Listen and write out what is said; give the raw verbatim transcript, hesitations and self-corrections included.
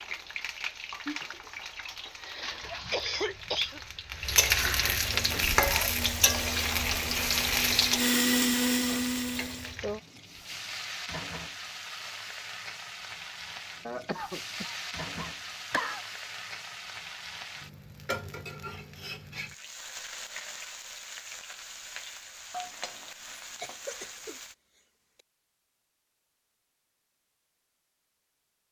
(no speech)